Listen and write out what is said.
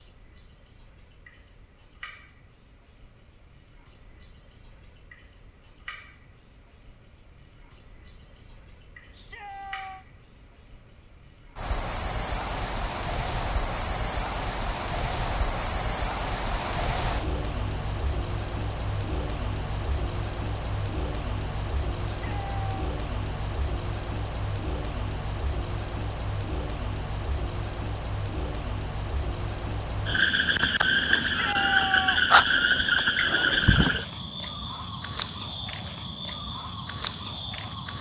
(no speech)